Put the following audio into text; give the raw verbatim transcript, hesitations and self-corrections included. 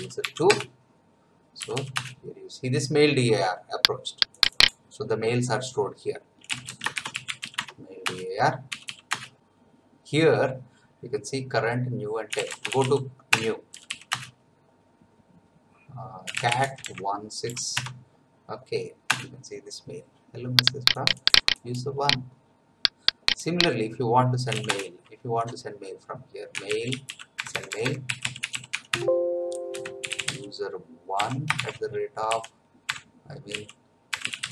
So two. So here you see this mail D A R approached. So the mails are stored here. Mail D A R. Here you can see current, new, and text. Go to new. Uh, cat one six. Okay, you can see this mail. Hello message from user one. Similarly, if you want to send mail, if you want to send mail from here, mail, send mail, user one at the rate of, I mean,